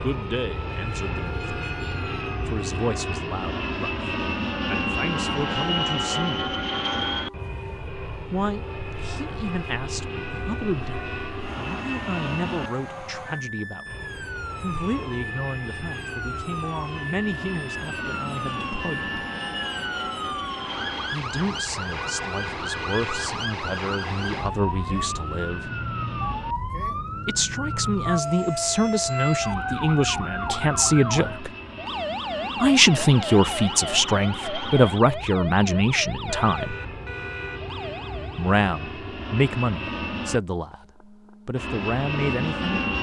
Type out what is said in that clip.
"Good day," answered the Wolf, for his voice was loud and rough, "and thanks for coming to see me." Why, he even asked me the other day why I never wrote a tragedy about him, completely ignoring the fact that he came along many years after I had departed. I don't say this life is worse and better than the other we used to live. It strikes me as the absurdest notion that the Englishman can't see a joke. I should think your feats of strength would have wrecked your imagination in time. "Ram, make money," said the lad. But if the ram made anything,